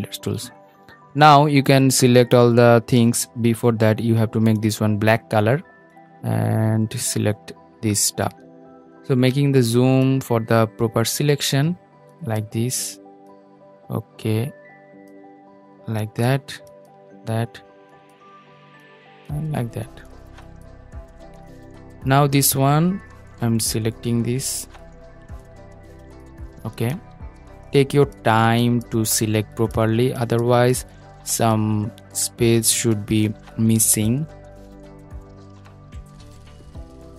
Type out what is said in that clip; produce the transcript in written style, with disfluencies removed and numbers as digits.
tools. Now you can select all the things. Before that you have to make this one black color and select this stuff. So making the zoom for the proper selection like this. Okay, like that, and like that. Now this one I'm selecting this. Okay, take your time to select properly, otherwise some space should be missing.